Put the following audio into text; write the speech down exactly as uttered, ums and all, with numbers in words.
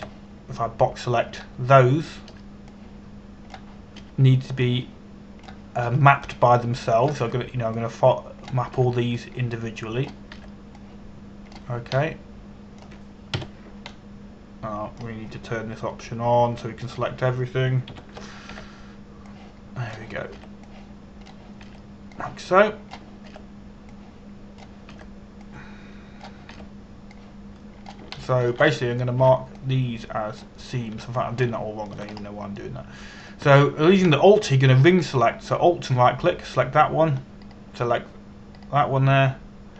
if I box select those, need to be uh, mapped by themselves. So I'm going to, you know, I'm going to map all these individually. Okay. Uh, we need to turn this option on so we can select everything. There we go. Like so. So basically I'm going to mark these as seams. In fact, I'm doing that all wrong. I don't even know why I'm doing that. So using the Alt, you're going to ring select. So Alt and right click, select that one, select that one there,